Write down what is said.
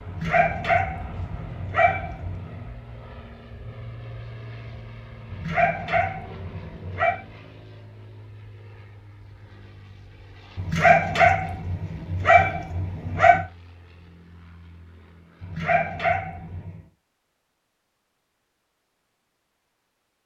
(no speech)